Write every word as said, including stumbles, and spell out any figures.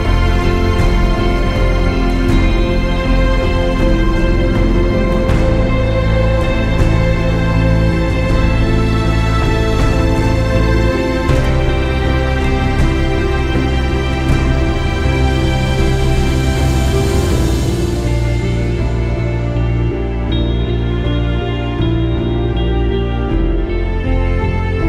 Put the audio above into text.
(no speech)